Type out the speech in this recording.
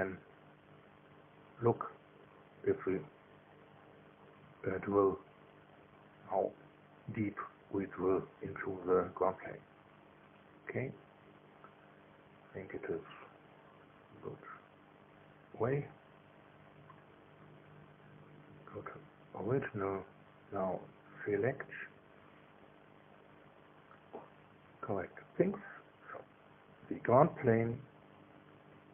And look if it will, how deep we drill into the ground plane. Okay, I think it is a good way. Go to original, now select correct things. So the ground plane